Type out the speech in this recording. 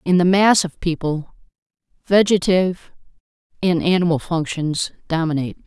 In the mass of people, vegetative and animal functions dominate.